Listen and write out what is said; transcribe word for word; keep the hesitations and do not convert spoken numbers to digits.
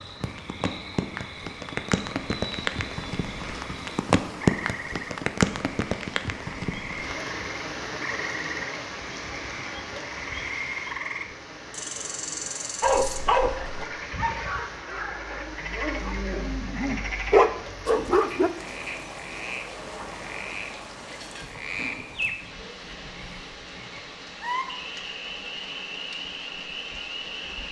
(no speech)